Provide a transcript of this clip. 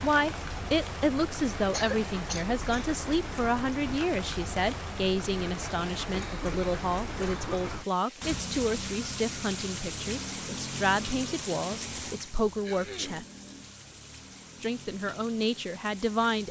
Why, it looks as though everything here has gone to sleep for 100 years," she said, gazing in astonishment at the little hall, with its old clock, its 2 or 3 stiff hunting pictures, its drab painted walls, its poker work chest. Strength in her own nature had divined